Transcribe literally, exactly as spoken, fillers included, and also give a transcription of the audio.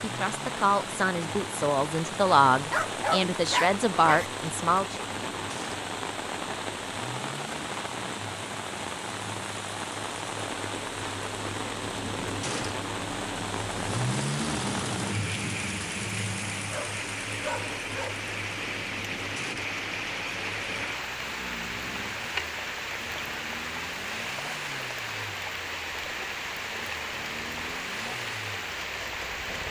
He thrust the colts on his boot soles into the log, and with the shreds of bark and small